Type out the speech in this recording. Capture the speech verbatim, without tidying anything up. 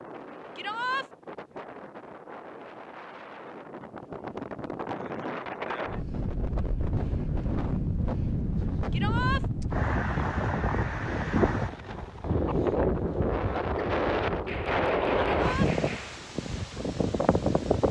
Get off! Get off!